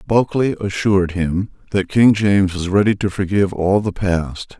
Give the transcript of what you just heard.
Bulkley assured him that King James was ready to forgive all the past,